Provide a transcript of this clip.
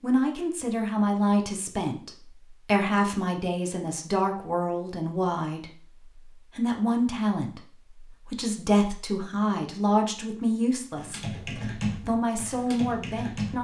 When I consider how my light is spent, ere half my days in this dark world and wide, and that one talent, which is death to hide, lodged with me useless, though my soul more bent,